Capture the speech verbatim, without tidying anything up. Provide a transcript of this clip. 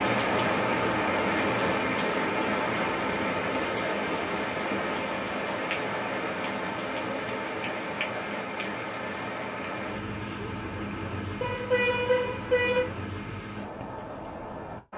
(no speech)